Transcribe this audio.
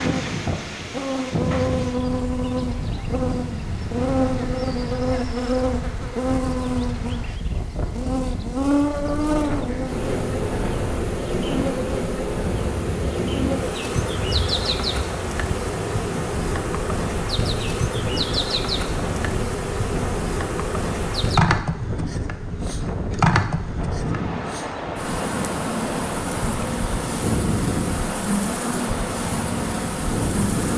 (no speech)